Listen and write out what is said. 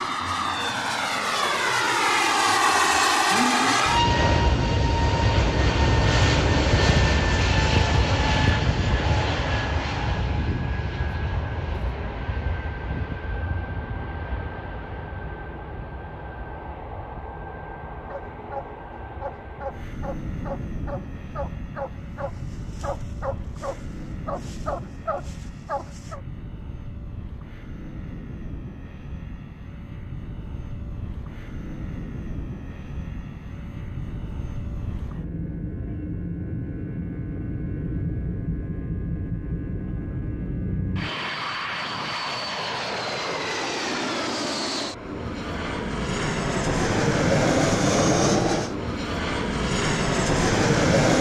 (no speech)